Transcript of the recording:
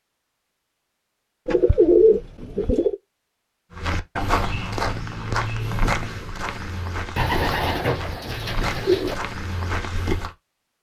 (no speech)